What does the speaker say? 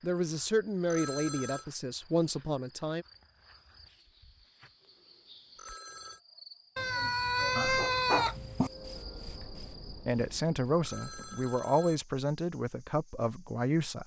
There was a certain married lady at Ephesus once upon a time. And at Santa Rosa, we were always presented with a cup of guayusa.